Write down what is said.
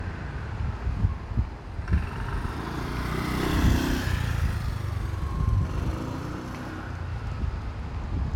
(no speech)